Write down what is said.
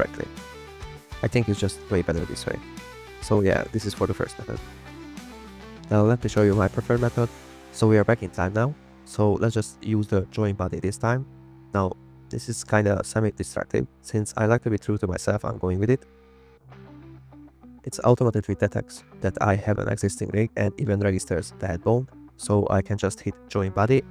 correctly. I think it's just way better this way. So yeah, this is for the first method. Now let me show you my preferred method. So we are back in time now. So let's just use the drawing body this time. Now this is kinda semi-distractive. Since I like to be true to myself, I'm going with it. It's automatically detects that I have an existing rig and even registers that don't. So I can just hit join body